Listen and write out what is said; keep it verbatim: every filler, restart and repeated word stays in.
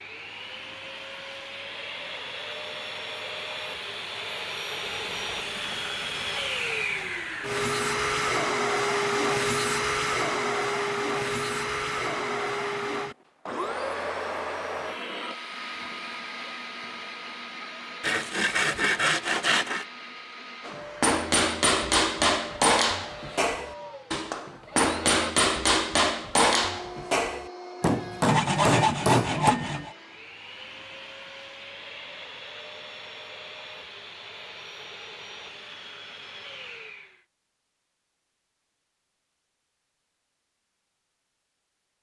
(no speech)